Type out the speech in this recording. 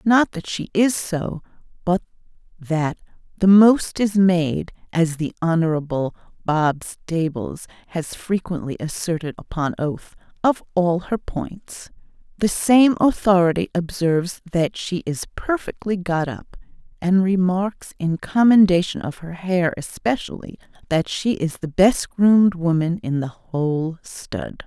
Not that she is so, but that the most is made, as the Honorable Bob Stables has frequently asserted upon oath, of all her points. The same authority observes that she is perfectly got up, and remarks in commendation of her hair especially, that she is the best groomed woman in the whole stud.